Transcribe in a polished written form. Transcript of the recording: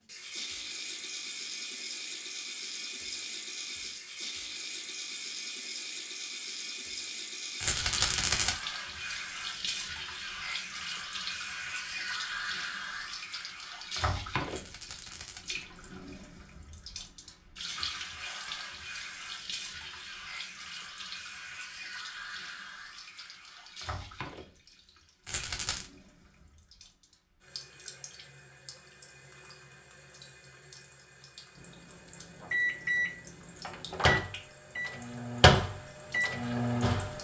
(no speech)